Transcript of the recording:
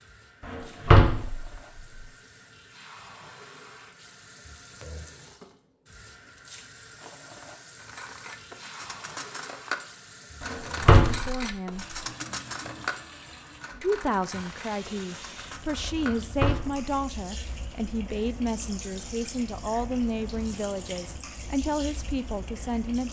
For him. 2,000, cried he, for she has saved my daughter, and he bade messengers hasten to all the neighboring villages and tell his people to send him a